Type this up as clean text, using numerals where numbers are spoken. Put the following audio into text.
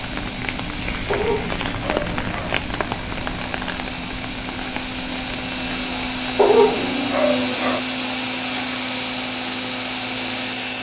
(no speech)